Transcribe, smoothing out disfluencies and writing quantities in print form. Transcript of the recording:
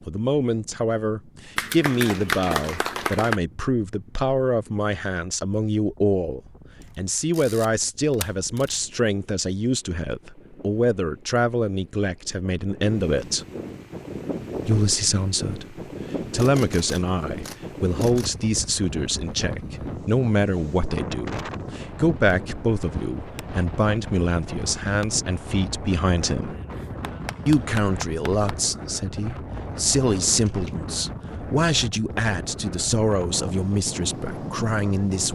For the moment, however, give me the bow, that I may prove the power of my hands among you all, and see whether I still have as much strength as I used to have, or whether travel and neglect have made an end of it." Ulysses answered, "Telemachus and I will hold these suitors in check, no matter what they do. Go back, both of you, and bind Melanthius' hands and feet behind him." "You country lots," said he, "silly simpletons. Why should you add to the sorrows of your mistress by crying in this